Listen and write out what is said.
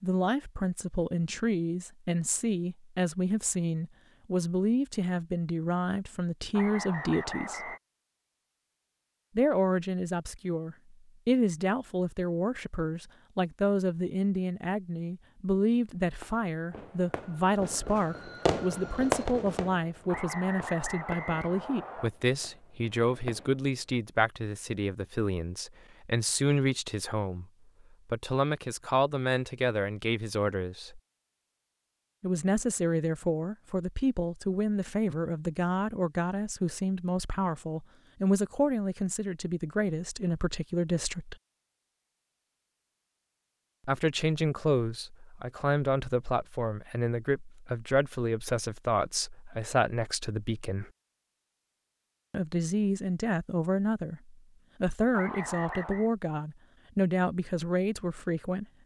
The life principle in trees and sea, as we have seen, was believed to have been derived from the tears of deities. Their origin is obscure. It is doubtful if their worshippers, like those of the Indian Agni, believed that fire, the vital spark, was the principle of life which was manifested by bodily heat. With this, he drove his goodly steeds back to the city of the Pylians, and soon reached his home. But Telemachus called the men together and gave his orders. It was necessary, therefore, for the people to win the favor of the god or goddess who seemed most powerful, and was accordingly considered to be the greatest in a particular district. After changing clothes, I climbed onto the platform, and in the grip of dreadfully obsessive thoughts, I sat next to the beacon. Of disease and death over another. A third exalted the war god, no doubt because raids were frequent,